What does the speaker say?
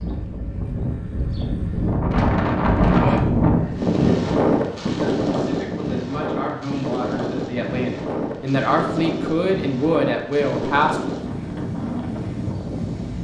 Much our home waters as the Atlantic, and that our fleet could and would at will pass